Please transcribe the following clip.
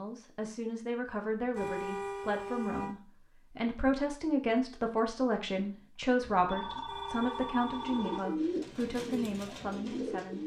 as soon as they recovered their liberty, fled from Rome, and protesting against the forced election, chose Robert, son of the Count of Geneva, who took the name of Clement VII.